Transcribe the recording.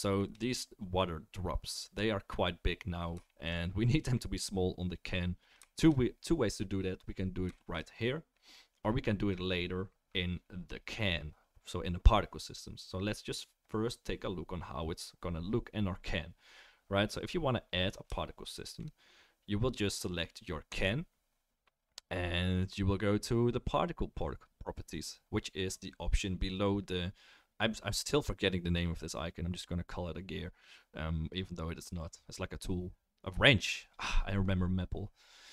So these water drops, they are quite big now, and we need them to be small on the can. Two ways to do that. We can do it right here, or we can do it later in the can, so in the particle systems. So let's just first take a look on how it's gonna look in our can, right? So if you want to add a particle system, you will just select your can, and you will go to the particle properties, which is the option below the, I'm still forgetting the name of this icon. I'm just going to call it a gear, even though it is not. It's like a tool, a wrench. I remember Maple.